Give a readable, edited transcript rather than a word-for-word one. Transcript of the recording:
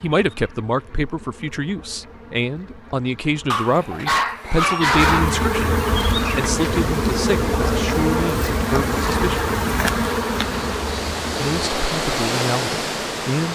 He might have kept the marked paper for future use, and, on the occasion of the robbery, penciled a dated inscription and slipped it into Sig as a sure means of further suspicion. Most probably reality, and